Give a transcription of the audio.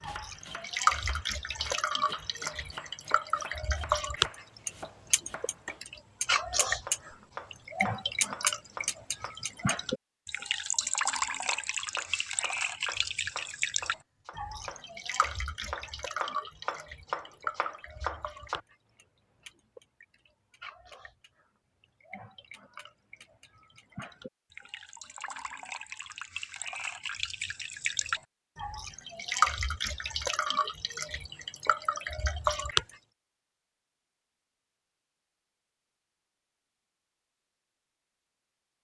(no speech)